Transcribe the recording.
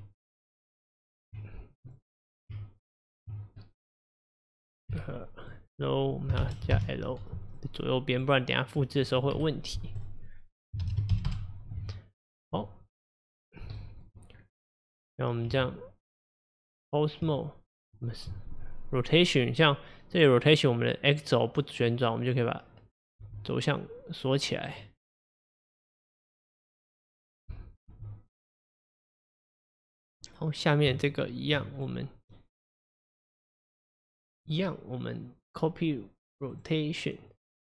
然后我们要加 L 的左右边，不然等下复制的时候会有问题。好，然后我们这样 Osmo， 我们 Rotation， 像这里 Rotation 我们的 X 轴不旋转，我们就可以把轴向锁起来。然后下面这个一样，我们 Copy Rotation，